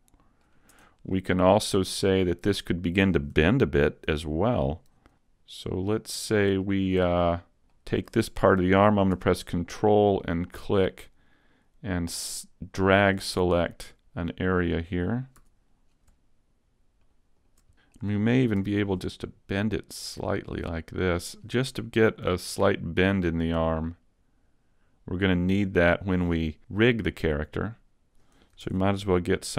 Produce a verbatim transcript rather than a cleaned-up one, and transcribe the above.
We can also say that this could begin to bend a bit as well. So let's say we uh, take this part of the arm. I'm going to press Control and click and s drag select an area here. We may even be able just to bend it slightly like this, just to get a slight bend in the arm. We're going to need that when we rig the character. So we might as well get some